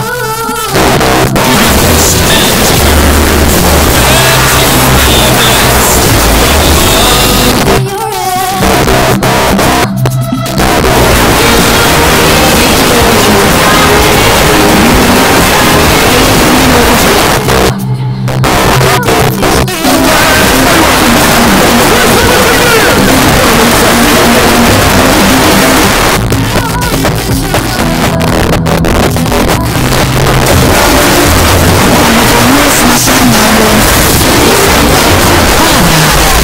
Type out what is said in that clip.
(no speech)